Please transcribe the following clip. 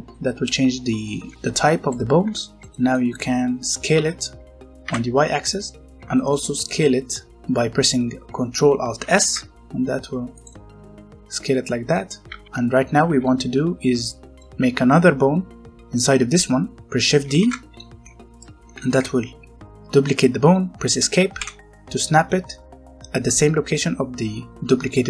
that will change the type of the bones. Now you can scale it on the y-axis and also scale it by pressing Ctrl-Alt-S, and that will scale it like that. And right now we want to do is make another bone inside of this one. Press Shift D, and that will duplicate the bone. Press Escape to snap it at the same location of the duplicated